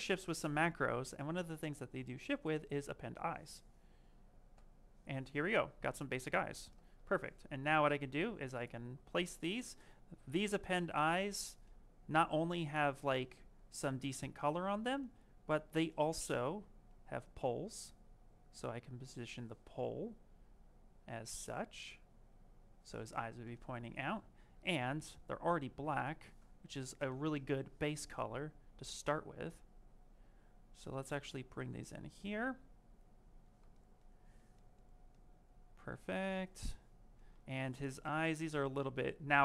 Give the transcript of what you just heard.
ships with some macros, and one of the things that they do ship with is append eyes. And here we go, got some basic eyes. Perfect. And now what I can do is I can place these. These append eyes not only have like some decent color on them, but they also have poles. So I can position the pole as such. So his eyes would be pointing out. And they're already black, which is a really good base color to start with. So let's actually bring these in here. Perfect. And his eyes, these are a little bit, now